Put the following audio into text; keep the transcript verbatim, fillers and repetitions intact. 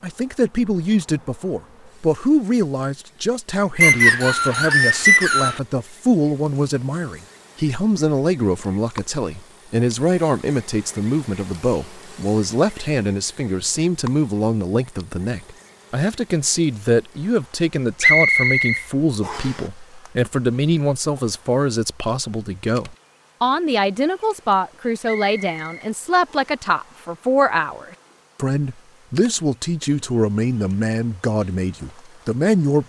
I think that people used it before, but who realized just how handy it was for having a secret laugh at the fool one was admiring? He hums an allegro from Locatelli, and his right arm imitates the movement of the bow, while his left hand and his fingers seem to move along the length of the neck. I have to concede that you have taken the talent for making fools of people, and for demeaning oneself as far as it's possible to go. On the identical spot, Crusoe lay down and slept like a top for four hours. Friend, this will teach you to remain the man God made you, the man you're